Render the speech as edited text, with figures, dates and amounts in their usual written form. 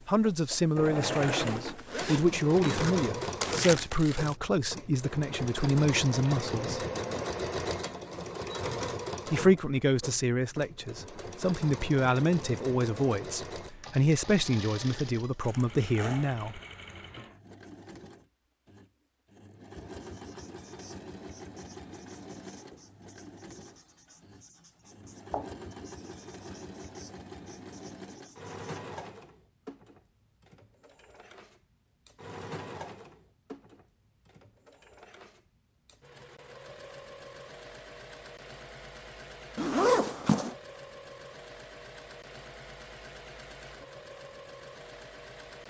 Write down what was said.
Hundreds of similar illustrations, with which you're already familiar, serve to prove how close is the connection between emotions and muscles. He frequently goes to serious lectures, something the pure alimentive always avoids, and he especially enjoys them if they deal with the problem of the here and now.